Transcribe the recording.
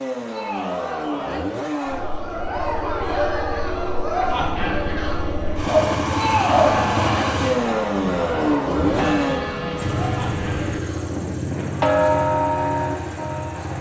(no speech)